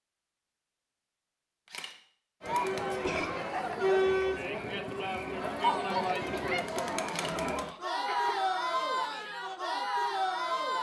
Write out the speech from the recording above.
(no speech)